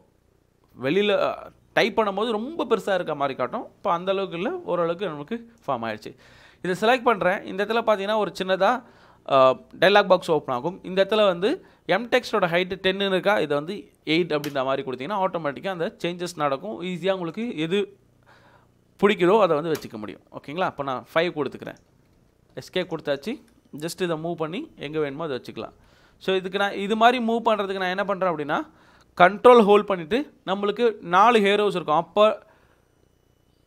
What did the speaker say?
வெளியில் டைப் பண்ணும்போது ரொம்ப பெருசாக இருக்க மாதிரி காட்டும். இப்போ அந்தளவுக்கு இல்லை, ஓரளவுக்கு நமக்கு ஃபார்ம் ஆகிடுச்சு. இதை செலக்ட் பண்ணுறேன். இந்த இடத்துல பார்த்தீங்கன்னா ஒரு சின்னதாக டைலாக் பாக்ஸ் ஓப்பன் ஆகும். இந்த இடத்துல வந்து எம்டெக்ஸ்டோட ஹைட்டு 10 இருக்கா, இதை வந்து 8 அப்படின்ற மாதிரி கொடுத்தீங்கன்னா ஆட்டோமேட்டிக்காக அந்த சேஞ்சஸ் நடக்கும். ஈஸியாக உங்களுக்கு எது பிடிக்கிறோ அதை வந்து வச்சுக்க முடியும். ஓகேங்களா? அப்போ நான் 5 கொடுத்துக்கிறேன். எஸ்கேப் கொடுத்தாச்சு. ஜஸ்ட் இதை மூவ் பண்ணி எங்கே வேணுமோ அதை வச்சுக்கலாம். ஸோ இதுக்கு நான் இது மாதிரி மூவ் பண்ணுறதுக்கு நான் என்ன பண்ணுறேன் அப்படின்னா, கண்ட்ரோல் ஹோல்ட் பண்ணிவிட்டு நம்மளுக்கு 4 ஹேரோஸ் இருக்கும். அப்போ